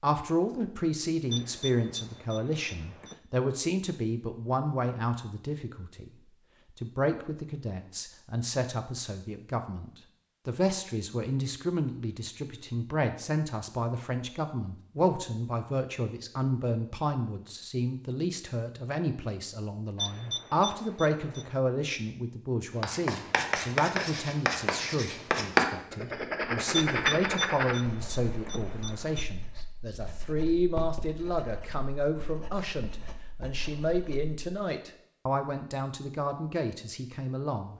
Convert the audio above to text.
After all the preceding experience of the coalition, there would seem to be but one way out of the difficulty: to break with the Cadets and set up a Soviet government. The vestries were indiscriminately distributing bread sent us by the French government. Walton, by virtue of its unburned pine woods, seemed the least hurt of any place along the line. After the break of the coalition with the bourgeoisie, the radical tendencies should, we expected, receive a greater following in the Soviet organizations. There's a 3-masted lugger coming over from Ushant, and she may be in tonight. I went down to the garden gate as he came along,